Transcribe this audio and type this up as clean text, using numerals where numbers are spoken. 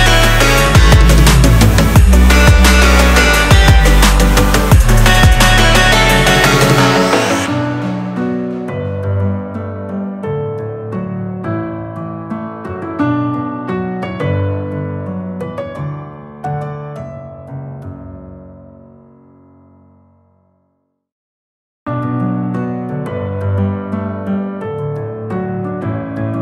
(no speech)